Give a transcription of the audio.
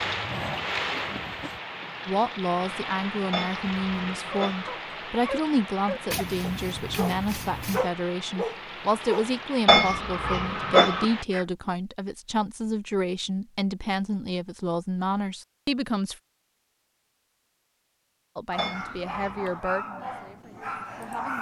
What laws the Anglo-American Union was formed, but I could only glance at the dangers which menaced that confederation, whilst it was equally impossible for me to give a detailed account of its chances of duration independently of its laws and manners. He becomes by him to be a heavier burden.